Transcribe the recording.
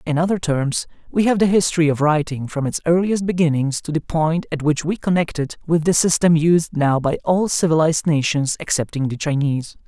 In other terms, we have the history of writing from its earliest beginnings to the point at which we connect it with the system used now by all civilized nations excepting the Chinese.